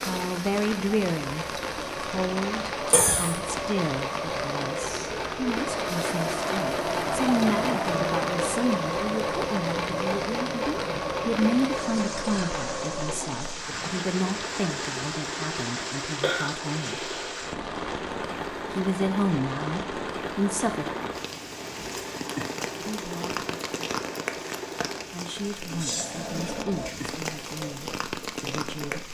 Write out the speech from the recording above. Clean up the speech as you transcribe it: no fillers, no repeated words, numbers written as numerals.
How very dreary, cold, and still it was. You must be so still, so mad about your summer, or you couldn't have to do what you had to do. He had made a kind of compact with himself that he would not think of what had happened until he got home. He was at home now, in Suffolk. He walked, and she at once set his boots in her grave, the rigid,